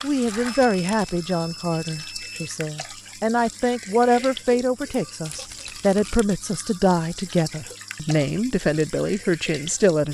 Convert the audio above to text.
"We have been very happy, John Carter," she said, "and I think whatever fate overtakes us, that it permits us to die together." "Name?" defended Billy, her chin still at